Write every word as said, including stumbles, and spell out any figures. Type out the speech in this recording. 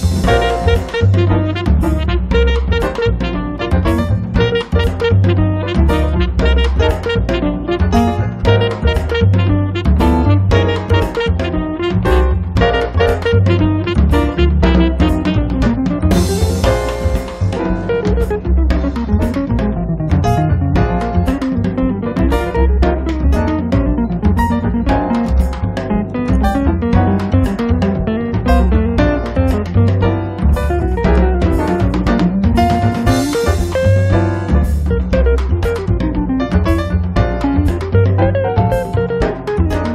(no speech)